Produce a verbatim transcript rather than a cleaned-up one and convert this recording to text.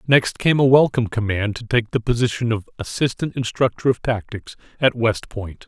Next came a welcome command to take the position of Assistant Instructor of Tactics at West Point.